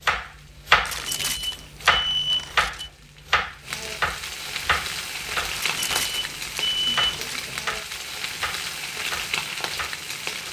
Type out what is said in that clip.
(no speech)